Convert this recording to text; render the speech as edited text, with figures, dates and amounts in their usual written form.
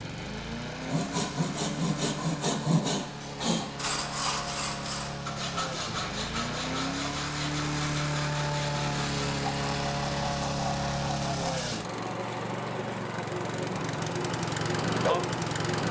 (no speech)